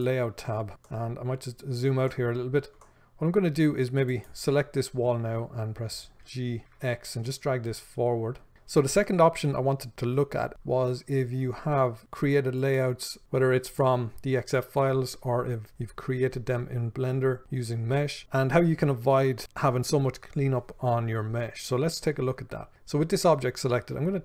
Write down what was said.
layout tab, and I might just zoom out here a little bit. What I'm going to do is maybe select this wall now and press GX and just drag this forward. So the second option I wanted to look at was if you have created layouts, whether it's from DXF files or if you've created them in Blender using mesh, and how you can avoid having so much cleanup on your mesh. So let's take a look at that. So with this object selected, I'm going to